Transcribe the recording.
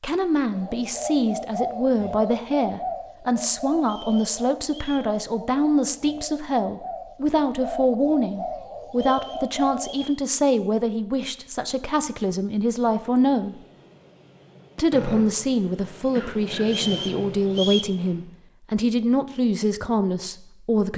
Can a man be seized as it were by the hair, and swung up on the slopes of paradise or down the steeps of hell, without a forewarning, without the chance even to say whether he wished such a cataclysm in his life or no? He entered upon the scene with a full appreciation of the ordeal awaiting him, and he did not lose his calmness or the